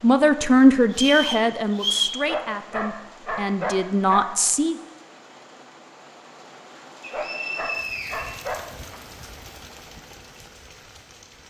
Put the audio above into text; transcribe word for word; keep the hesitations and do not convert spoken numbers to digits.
Mother turned her dear head and looked straight at them and did not see them.